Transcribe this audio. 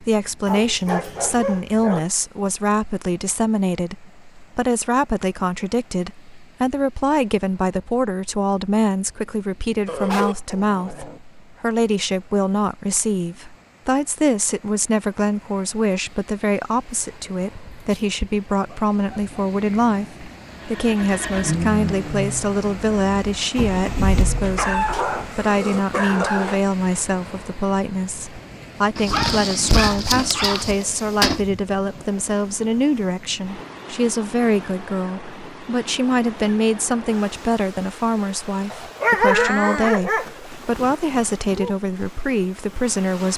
The explanation of sudden illness was rapidly disseminated, but as rapidly contradicted, and the reply given by the porter to all demands quickly repeated from mouth to mouth, "Her ladyship will not receive." Besides this, it was never Glencore's wish, but the very opposite to it, that he should be brought prominently forward in life. The king has most kindly placed a little villa at Ischia at my disposal, but I do not mean to avail myself of the politeness. I think Fleda's strong pastoral tastes are likely to develop themselves in a new direction. She is a very good girl, but she might have been made something much better than a farmer's wife. The question all day. But while they hesitated over the reprieve, the prisoner was